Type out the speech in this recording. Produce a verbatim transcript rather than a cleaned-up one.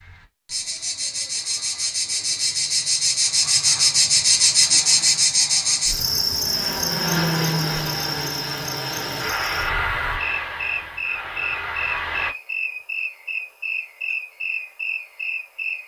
(no speech)